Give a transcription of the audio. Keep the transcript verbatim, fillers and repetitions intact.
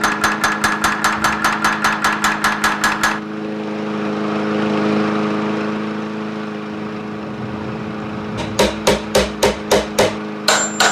(no speech)